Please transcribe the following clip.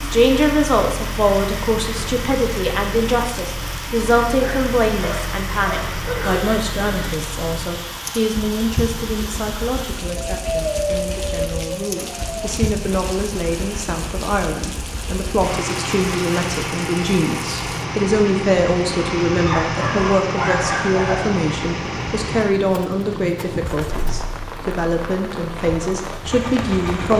Stranger results have followed a course of stupidity and injustice, resulting from blindness and panic. Like most dramatists also, he is more interested in the psychological acceptance than in the general rule. The scene of the novel is laid in the south of Ireland, and the plot is extremely dramatic and ingenious. It is only fair also to remember that her work of rescue and reformation was carried on under great difficulties. Development and phases should be duly chronicled.